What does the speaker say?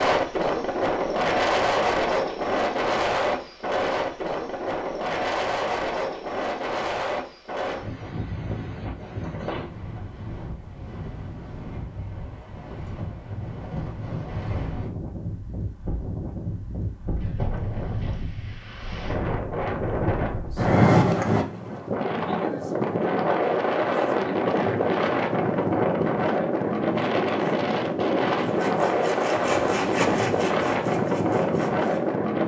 (no speech)